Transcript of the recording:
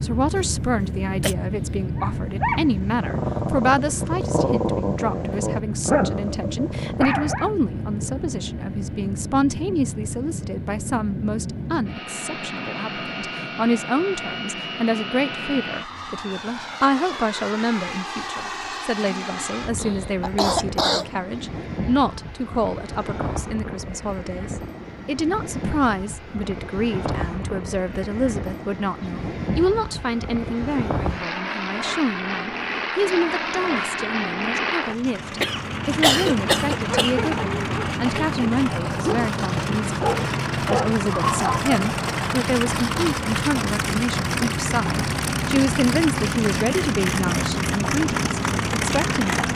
Sir Walter spurned the idea of its being offered in any manner, for by the slightest hint being dropped of his having such an intention, and it was only on the supposition of his being spontaneously solicited by some most unexceptionable applicant, on his own terms, and as a great favour, that he would let it. "I hope I shall remember in future," said Lady Russell, as soon as they were reseated in the carriage, "not to call at Uppercross in the Christmas holidays." It did not surprise, but it grieved Anne to observe that Elizabeth would not know. "You will not find anything very agreeable in him, I assure you, ma'am. He is one of the dullest young men that ever lived. It was really expected to be a good one, and Captain Wentworth was very fond of music. But Elizabeth saw him, but there was complete internal recognition on each side. She was convinced that he was ready to be acknowledged in greetings, expecting them,